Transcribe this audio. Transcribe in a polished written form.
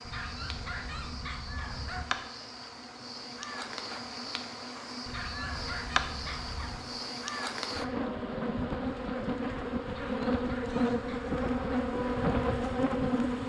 (no speech)